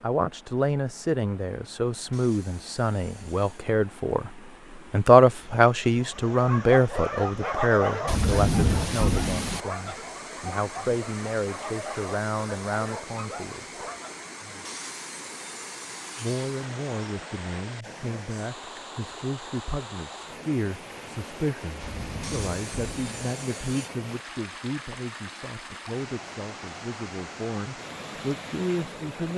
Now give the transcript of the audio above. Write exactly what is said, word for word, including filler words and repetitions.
I watched Lena sitting there, so smooth and sunny, well cared for, and thought of how she used to run barefoot over the prairie until after the snow began to fly, and how crazy Mary chased her round and round the cornfield. More and more with the name came back his first repugnance, fear, suspicion. He realized that the magnitudes in which this deep energy sought to clothe itself in visible form were curiously familiar.